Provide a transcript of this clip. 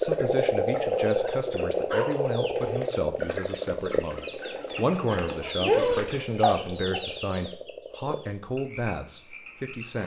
supposition of each of Jeff's customers that everyone else but himself uses a separate bunk. One corner of the shop is partitioned off and bears the sign, "Hot and Cold Baths, 50 cents."